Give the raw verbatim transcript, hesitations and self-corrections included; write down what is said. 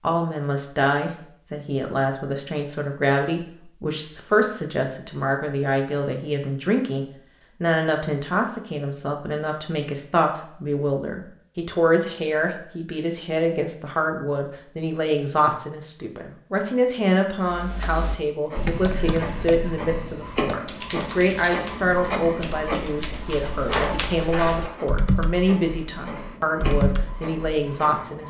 "All men must die," said he at last, with a strange sort of gravity, which first suggested to Margaret the idea that he had been drinking, not enough to intoxicate himself, but enough to make his thoughts bewildered. He tore his hair, he beat his head against the hard wood, then he lay exhausted and stupid. Resting his hand upon the house table, Nicholas Higgins stood in the midst of the floor, his great eyes startled open by the news he had heard as he came along the court. For many busy tongues, hard wood, then he lay exhausted and